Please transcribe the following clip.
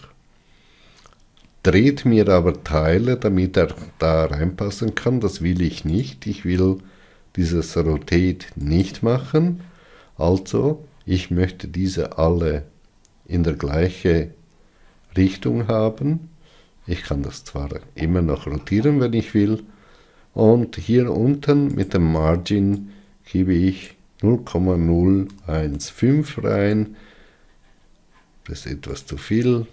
dreht mir aber Teile, damit er da reinpassen kann. Das will ich nicht. Ich will dieses Rotate nicht machen. Also, ich möchte diese alle in der gleichen Richtung haben. Ich kann das zwar immer noch rotieren, wenn ich will. Und hier unten mit dem Margin gebe ich 0,015 rein. Das ist etwas zu viel.